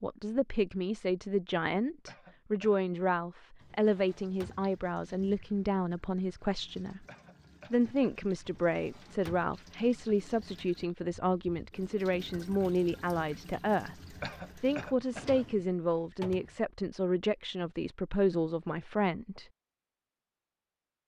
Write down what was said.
"What does the pygmy say to the giant?" rejoined Ralph, elevating his eyebrows and looking down upon his questioner. "Then think, Mr. Bray," said Ralph, hastily substituting for this argument considerations more nearly allied to earth. "Think what a stake is involved in the acceptance or rejection of these proposals of my friend."